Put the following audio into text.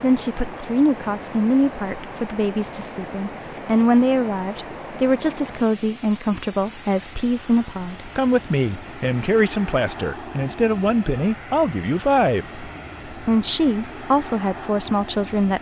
Then she put 3 new cots in the new part for the babies to sleep in, and when they arrived, they were just as cozy and comfortable as peas in a pod. "Come with me and carry some plaster, and instead of 1 penny, I'll give you 5. And she also had 4 small children that